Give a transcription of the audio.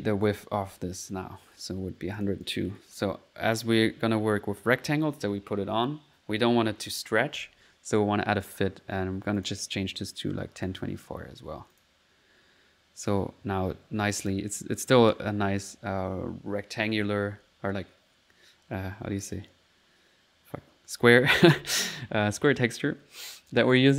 the width of this now. So it would be 102. So as we're gonna work with rectangles that we put it on, we don't want it to stretch. So we want to add a fit, and I'm gonna just change this to like 1024 as well. So now nicely, it's still a nice rectangular, or like, how do you say? Square, square texture that we're using.